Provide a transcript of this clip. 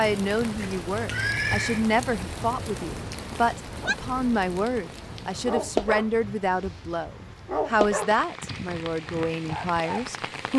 I had known who you were, I should never have fought with you. But, upon my word, I should have surrendered without a blow. How is that? My Lord Gawain inquires.